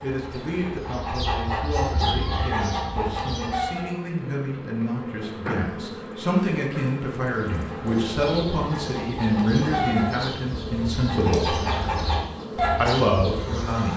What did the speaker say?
It is believed that alcohol throws a great gas called smoke exceedingly heavy and noxious gas, something akin to fire damp, which settle upon the city and render the inhabitants insensible. I love Ernani.